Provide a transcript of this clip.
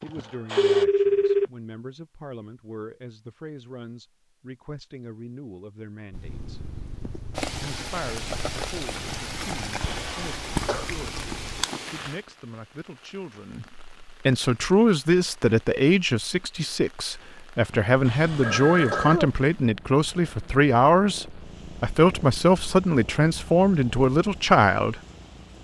It was during elections, when members of Parliament were, as the phrase runs, requesting a renewal of their mandates. Conspired to hold the it makes them like little children. And so true is this that at the age of 66, after having had the joy of contemplating it closely for 3 hours, I felt myself suddenly transformed into a little child.